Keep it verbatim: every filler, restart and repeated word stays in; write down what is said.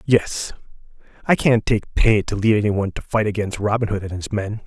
Yes, I can't take pay to lead anyone to fight against Robin Hood and his men.